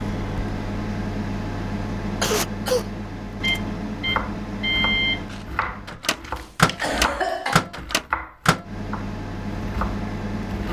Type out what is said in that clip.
(no speech)